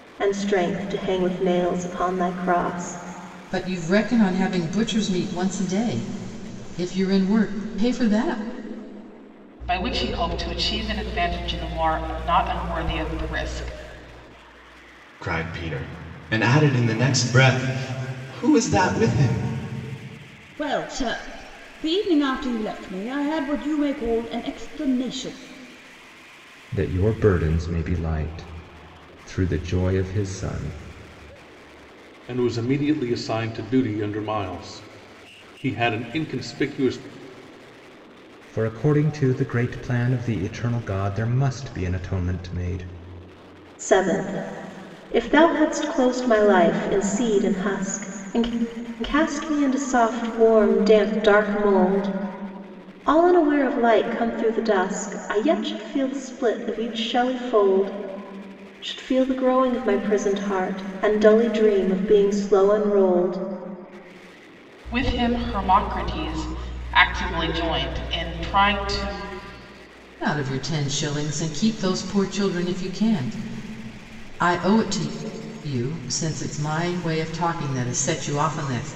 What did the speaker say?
and strength to hang with nails upon thy cross. But you've reckoned on having butcher's meat once a day. If you're in work, pay for that. By which he hoped to achieve an advantage in the war not unworthy of the risk, cried Peter, and added in the next breath, "Who is that with him?" "Well, sir, the evening after you left me, I had what you may call an explanation. That your burdens may be light, through the joy of his Son." And was immediately assigned to duty under Miles. He had an inconspicuous... For according to the great plan of the eternal God, there must be an atonement made. 7. If thou hadst closed my life in seed and husk, and cast me into soft, warm, damp, dark mold, all unaware of light come through the dusk, I yet should feel the split of each shelly fold, should feel the growing of my prisoned heart, and dully dream of being slow unrolled. With him Hermocrates actively joined in trying to... Out of your 10 shillings and keep those poor children if you can. I owe it to you, since it's my way of talking that has set you off on that